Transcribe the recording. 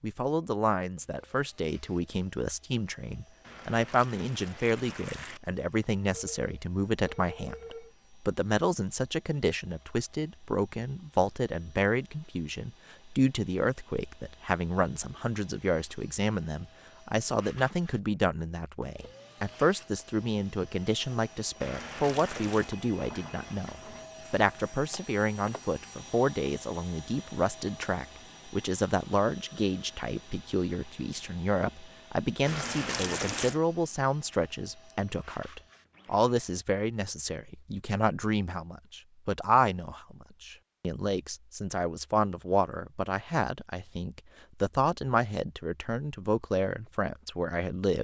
We followed the lines that first day till we came to a steam train, and I found the engine fairly good, and everything necessary to move it at my hand. But the metal's in such a condition of twisted, broken, vaulted, and buried confusion, due to the earthquake, that, having run some hundreds of yards to examine them, I saw that nothing could be done in that way. At first this threw me into a condition like despair, for what we were to do I did not know. But after persevering on foot for 4 days along the deep rusted track, which is of that large gauge type peculiar to Eastern Europe, I began to see that there were considerable sound stretches, and took heart. All this is very necessary, you cannot dream how much, but I know how much. In lakes, since I was fond of water, but I had, I think, the thought in my head to return to Vauclaire in France, where I had lived,